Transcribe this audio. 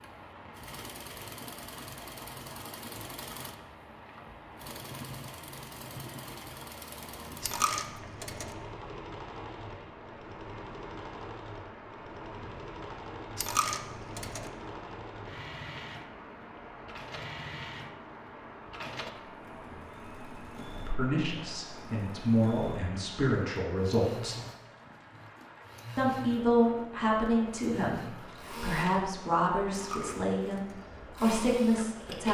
Pernicious in its moral and spiritual results. Some evil happening to him. Perhaps robbers would slay him, or sickness attack.